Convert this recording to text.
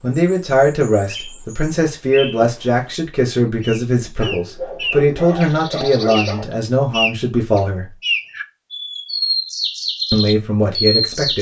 When they retired to rest, the princess feared lest Jack should kiss her because of his freckles, but he told her not to be alarmed, as no harm should befall her. Differently from what he had expected.